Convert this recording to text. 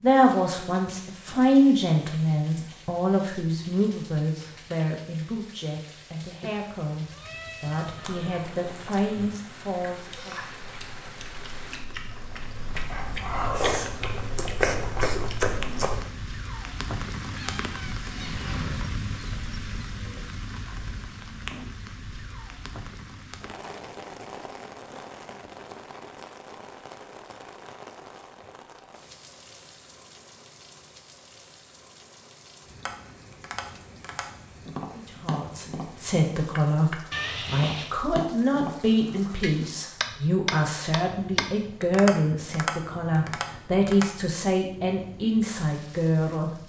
There was once a fine gentleman, all of whose movables were in bootjacks and a hair comb, but he had the finest false sweethearts, said the collar. I could not be in peace. You are certainly a girl, said the collar, that is to say, an inside girl.